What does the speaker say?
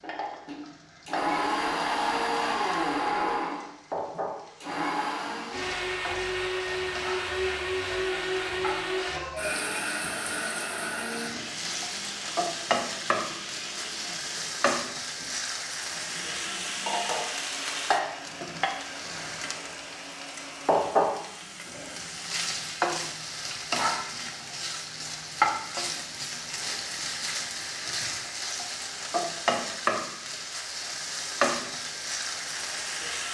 (no speech)